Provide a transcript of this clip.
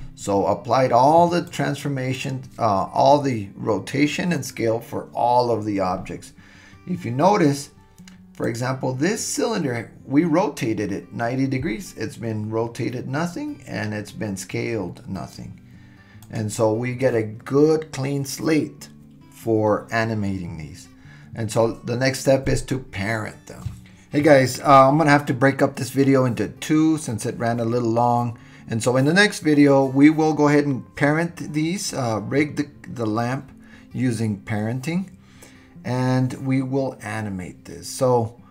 So applied all the transformation, all the rotation and scale for all of the objects. If you notice, for example, this cylinder, we rotated it 90 degrees. It's been rotated nothing and it's been scaled nothing. And so we get a good clean slate for animating these. And so the next step is to parent them. Hey guys, I'm gonna have to break up this video into two since it ran a little long. And so in the next video, we will go ahead and parent these, rig the lamp using parenting, and we will animate this. So